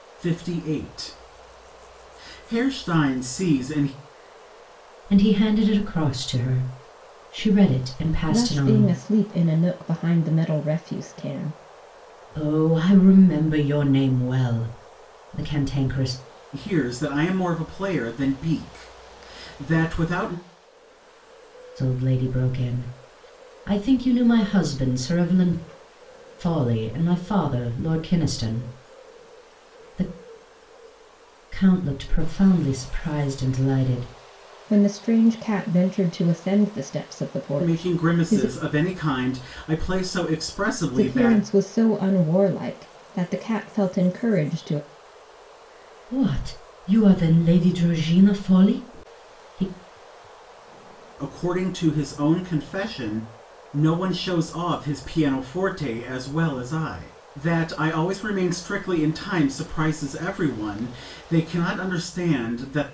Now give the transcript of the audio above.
58. Herrstein sees and he handed it across to her. She read it and passed it on. Being asleep in a nook behind the metal refuse can. Oh, I remember your name well. The cantankerous hears that I am more of a player than Beak. That without... The old lady broke in. I think you knew my husband, Sir Evelyn Fawley, and my father, Lord Kynaston. The Count looked profoundly surprised and delighted. When the strange cat ventured to ascend the steps of the porch, making grimaces of any kind, I play so expressively that... His appearance was so unwarlike that the cat felt encouraged to... What? You are then Lady Georgina Fawley? According to his own confession, no one shows off his pianoforte as well as I. That I always remain strictly in time surprises everyone. They cannot understand that